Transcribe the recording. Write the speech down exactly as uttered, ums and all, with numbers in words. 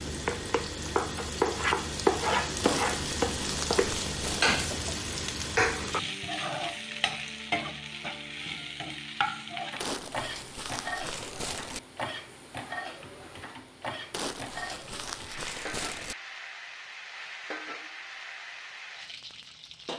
(no speech)